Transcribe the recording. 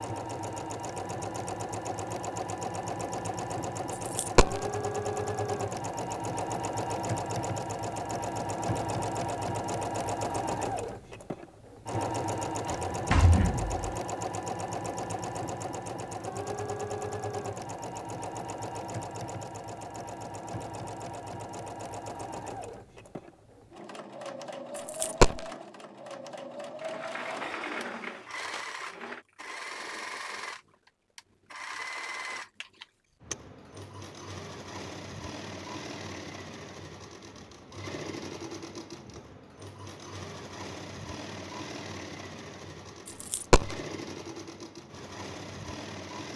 (no speech)